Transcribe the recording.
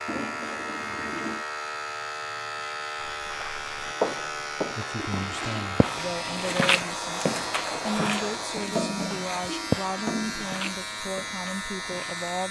Fica onde está? Under there, and in great service and courage, rather than killing the poor common people of all